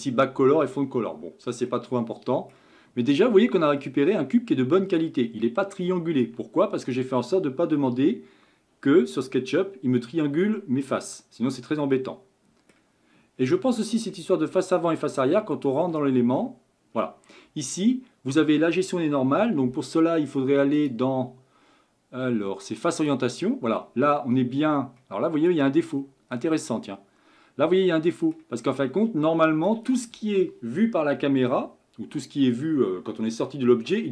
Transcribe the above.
Ici back color et fond color. Bon, ça c'est pas trop important. Mais déjà, vous voyez qu'on a récupéré un cube qui est de bonne qualité. Il n'est pas triangulé. Pourquoi? Parce que j'ai fait en sorte de ne pas demander que sur SketchUp, il me triangule mes faces. Sinon, c'est très embêtant. Et je pense aussi cette histoire de face avant et face arrière, quand on rentre dans l'élément. Voilà. Ici, vous avez la gestion des normales. Donc pour cela, il faudrait aller dans... Alors, c'est face orientation. Voilà. Là, on est bien... Alors là, vous voyez, il y a un défaut. Intéressant, tiens. Là, vous voyez, il y a un défaut. Parce qu'en fin de compte, normalement, tout ce qui est vu par la caméra, ou tout ce qui est vu quand on est sorti de l'objet,